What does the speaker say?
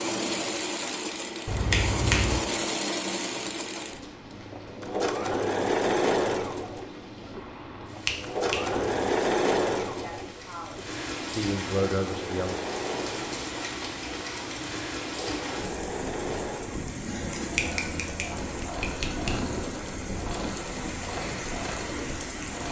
Steven Gerrard gespielt.